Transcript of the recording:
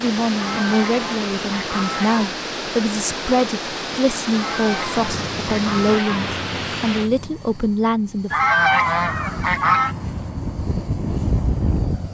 every morning and more regularly than it comes now. There was a spread of glistening hoar frost upon the lowlands and the little open lands in the